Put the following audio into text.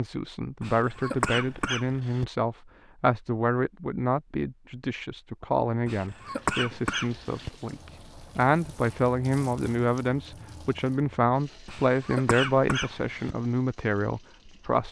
Susan, the barrister debated within himself as to whether it would not be judicious to call in again the assistance of Link, and, by telling him of the new evidence which had been found, place him thereby in possession of new material to